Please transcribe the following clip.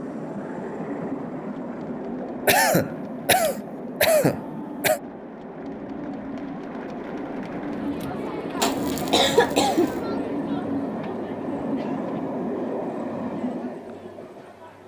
(no speech)